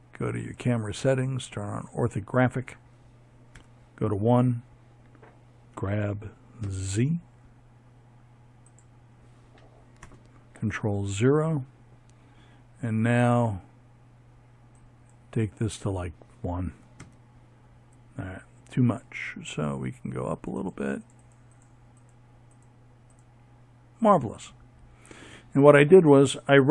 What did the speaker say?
Go to your camera settings, turn on orthographic, go to 1, grab Z, Control 0, and now take this to like 1. Alright, too much. So we can go up a little bit. Marvelous. And what I did was I